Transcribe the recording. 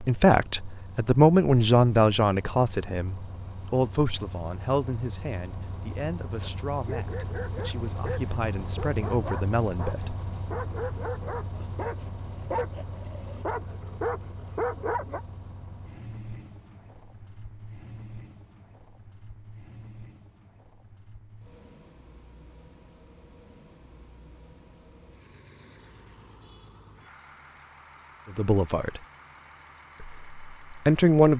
In fact, at the moment when Jean Valjean accosted him, old Fauchelevent held in his hand the end of a straw mat which he was occupied in spreading over the melon bed. The boulevard. Entering one of